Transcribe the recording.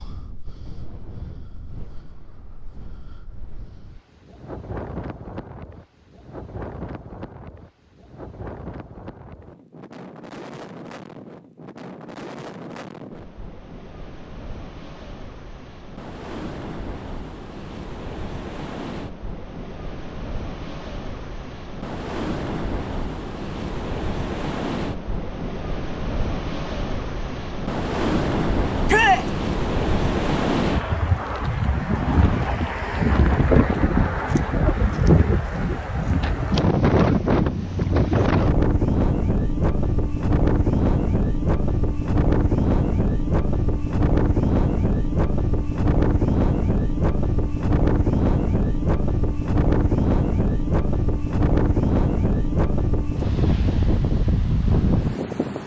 (no speech)